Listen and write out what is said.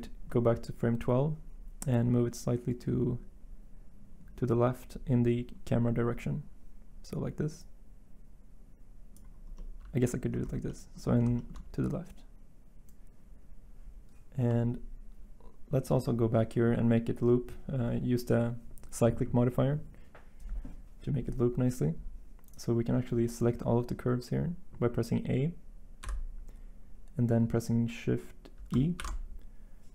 go back to frame 12 and move it slightly to the left in the camera direction. So like this. I guess I could do it like this. So to the left. And let's also go back here and make it loop. Use the cyclic modifier to make it loop nicely. So we can actually select all of the curves here by pressing A and then pressing Shift E